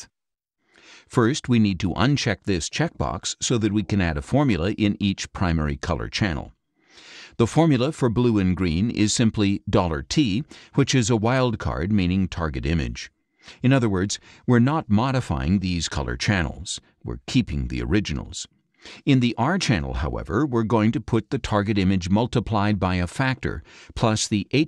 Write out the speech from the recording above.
First, we need to uncheck this checkbox so that we can add a formula in each primary color channel. The formula for blue and green is simply $T, which is a wildcard meaning target image. In other words, we're not modifying these color channels. We're keeping the originals. In the R channel, however, we're going to put the target image multiplied by a factor, plus the H